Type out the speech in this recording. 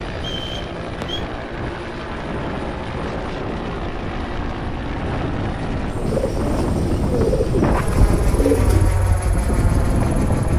(no speech)